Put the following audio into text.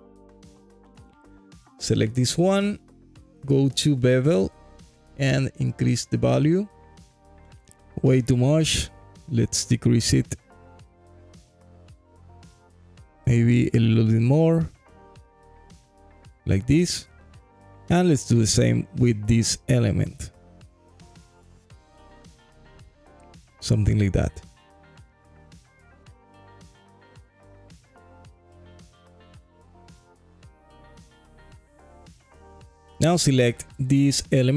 Select this one, go to bevel and increase the value. Way too much. Let's decrease it. Maybe a little bit more. Like this. And let's do the same with this element. Something like that. Now select this element.